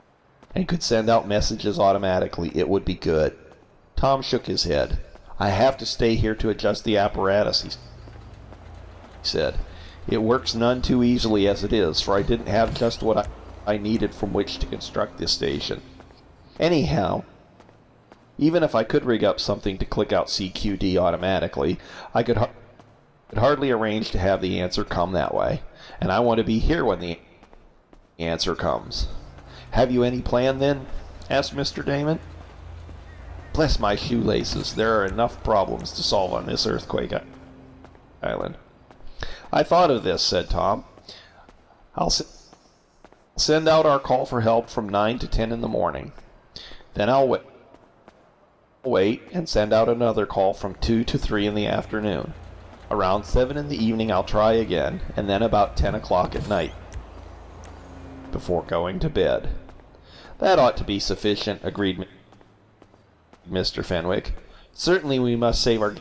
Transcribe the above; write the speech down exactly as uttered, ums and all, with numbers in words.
and could send out messages automatically, it would be good. Tom shook his head. I have to stay here to adjust the apparatus, he said. It works none too easily as it is, for I didn't have just what I, I needed from which to construct this station. Anyhow, even if I could rig up something to click out C Q D automatically, I could, ha could hardly arrange to have the answer come that way, and I want to be here when the answer comes. Have you any plan, then? Asked Mister Damon. Bless my shoelaces, there are enough problems to solve on this earthquake island. I thought of this, said Tom. I'll s send out our call for help from nine to ten in the morning. Then I'll wait. wait and send out another call from two to three in the afternoon. Around seven in the evening I'll try again, and then about ten o'clock at night before going to bed. That ought to be sufficient, agreed Mister Fenwick. Certainly we must save our